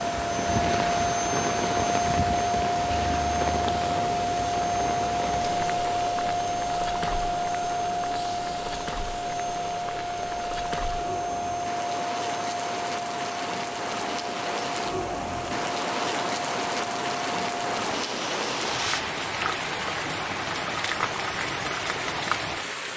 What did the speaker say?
(no speech)